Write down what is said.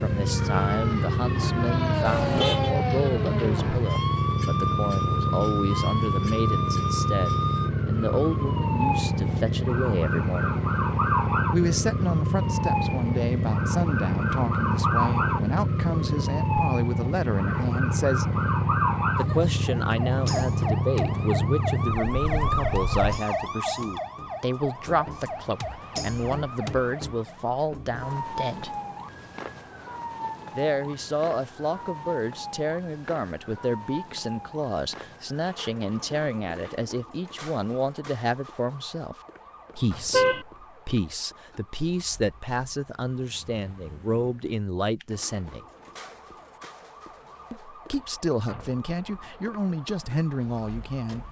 From this time, the huntsman found no more gold under his pillow, but the coin was always under the maiden's instead, and the old woman used to fetch it away every morning. We was setting on the front steps one day about sundown, talking this way, when out comes his Aunt Polly with a letter in her hand and says, The question I now had to debate was which of the remaining couples I had to pursue. They will drop the cloak, and one of the birds will fall down dead. There he saw a flock of birds tearing a garment with their beaks and claws, snatching and tearing at it as if each one wanted to have it for himself. Peace, peace, the peace that passeth understanding, robed in light descending. Keep still, Huck Finn, can't you? You're only just hindering all you can.